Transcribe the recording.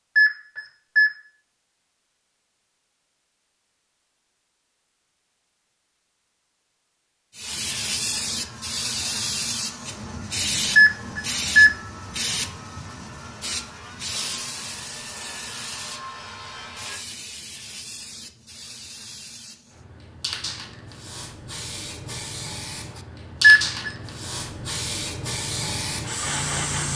(no speech)